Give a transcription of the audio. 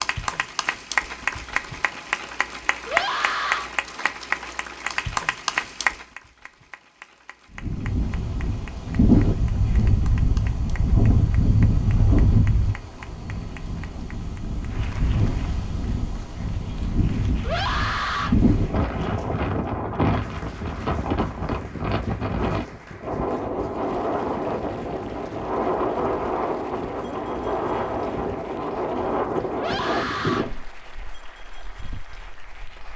(no speech)